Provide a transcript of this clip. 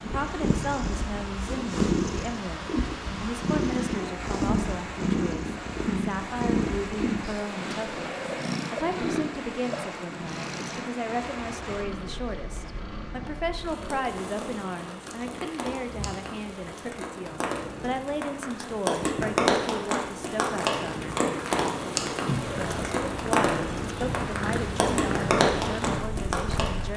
Prophet himself is now resumed with the emerald, and his court ministers are called also after jewels, sapphire, ruby, pearl, and turquoise. If I presume to begin such webmatter, it's because I reckon my story is the shortest. My professional pride was up in arms, and I couldn't bear to have a hand in a crooked deal, but I laid in some stores, for I didn't feel what to stoke up from it. Water, spoke of the might of German army, the German organization,